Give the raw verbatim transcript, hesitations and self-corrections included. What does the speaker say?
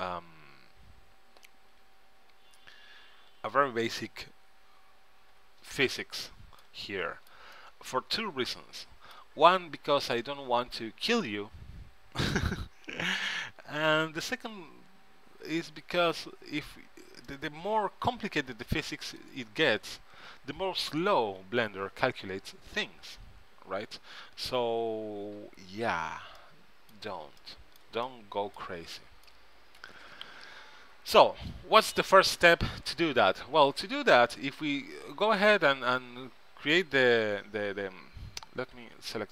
um, a very basic physics here for two reasons. One, because I don't want to kill you, and the second is because if the, the more complicated the physics it gets, the more slow Blender calculates things, right? So yeah, don't don't go crazy. So what's the first step to do that? Well, to do that, if we go ahead and, and create the, the, the let me select